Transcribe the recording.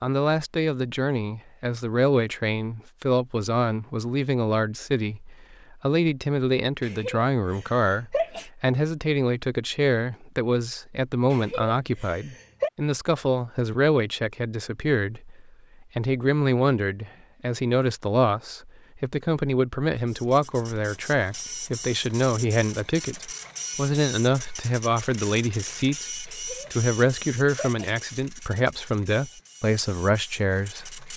On the last day of the journey, as the railway train Philip was on was leaving a large city, a lady timidly entered the drawing-room car and hesitatingly took a chair that was at the moment unoccupied. In the scuffle his railway check had disappeared, and he grimly wondered, as he noticed the loss, if the company would permit him to walk over their track if they should know he hadn't a ticket. Wasn't it enough to have offered the lady his seat, to have rescued her from an accident, perhaps from death? Place of rush chairs.